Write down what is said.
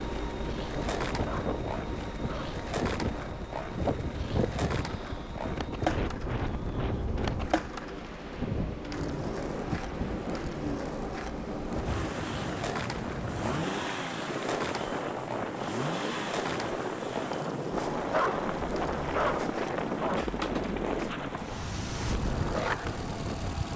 (no speech)